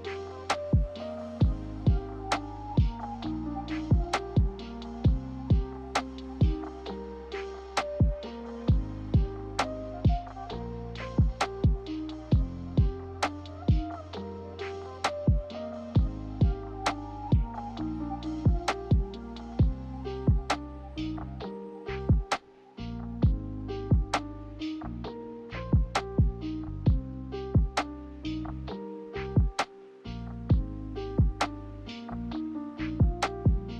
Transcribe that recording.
(no speech)